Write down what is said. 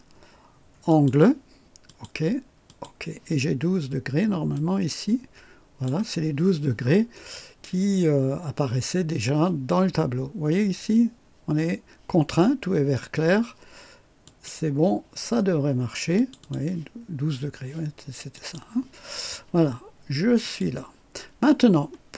Angle, ok, et j'ai 12 degrés normalement ici. Voilà, c'est les 12 degrés qui apparaissaient déjà dans le tableau. Vous voyez ici, on est contraint, tout est vert clair. C'est bon, ça devrait marcher. Vous voyez, 12 degrés, ouais, c'était ça. Hein. Voilà, je suis là. Maintenant,